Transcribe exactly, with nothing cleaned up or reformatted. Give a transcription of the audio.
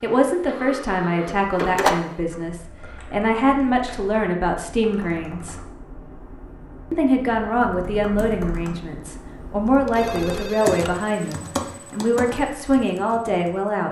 It wasn't the first time I had tackled that kind of business, and I hadn't much to learn about steam cranes. Something had gone wrong with the unloading arrangements, or more likely with the railway behind them, and we were kept swinging all day well out.